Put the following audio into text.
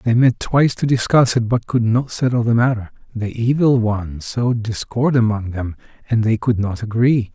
They met twice to discuss it, but could not settle the matter. The evil one sowed discord among them, and they could not agree.